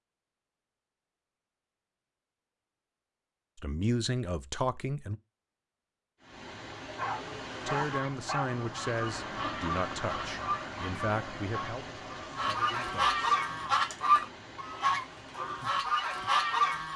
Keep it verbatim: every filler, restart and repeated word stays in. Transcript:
Amusing of talking and tear down the sign which says, "Do not touch." In fact, we have helped.